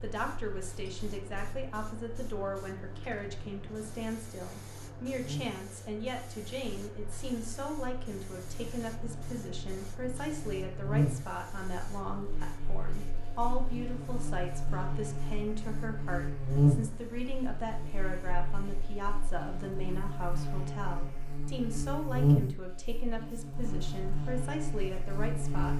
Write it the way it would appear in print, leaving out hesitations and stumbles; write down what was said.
The doctor was stationed exactly opposite the door when her carriage came to a standstill. Mere chance, and yet to Jane it seemed so like him to have taken up his position precisely at the right spot on that long platform. All beautiful sights brought this pang to her heart since the reading of that paragraph on the piazza of the Mena House Hotel. Seemed so like him to have taken up his position precisely at the right spot